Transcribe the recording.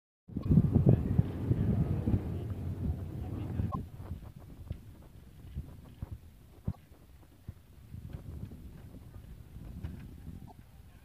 (no speech)